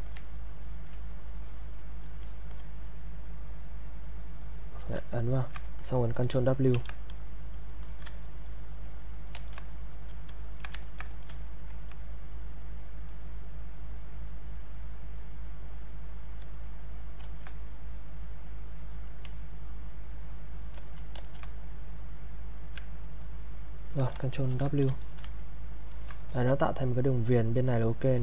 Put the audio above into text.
ấn vào, xong ấn Ctrl W. Rồi, Ctrl W. Nó tạo thành một cái đường viền bên này là ok.